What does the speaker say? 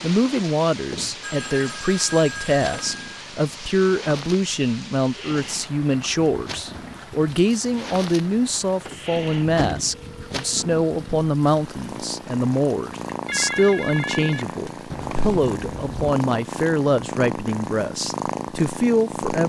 The moving waters, at their priest-like task of pure ablution round Earth's human shores, or gazing on the new soft fallen mask of snow upon the mountains and the moors, still unchangeable, pillowed upon my fair love's ripening breast, to feel forever